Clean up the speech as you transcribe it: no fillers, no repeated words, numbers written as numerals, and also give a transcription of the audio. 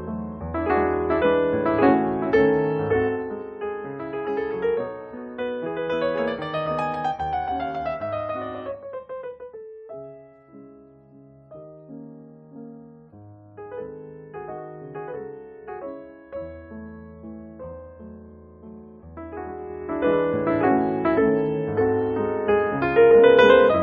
(no speech)